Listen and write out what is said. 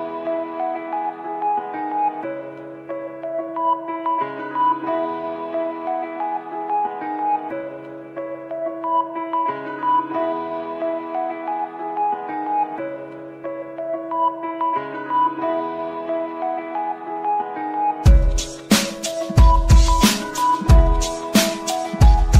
(no speech)